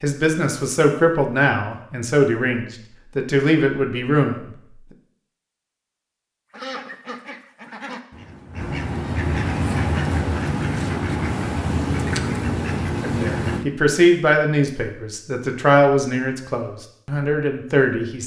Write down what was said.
His business was so crippled now, and so deranged, that to leave it would be ruin. He perceived by the newspapers that the trial was near its close. 130, he